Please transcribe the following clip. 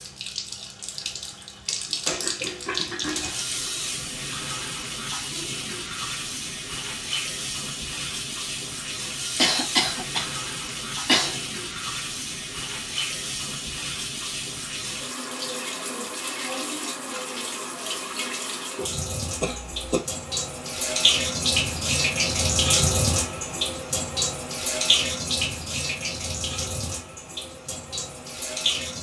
(no speech)